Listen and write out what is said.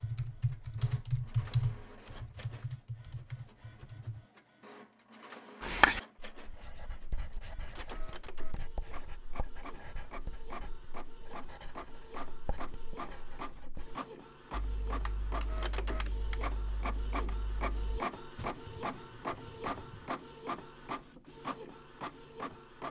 (no speech)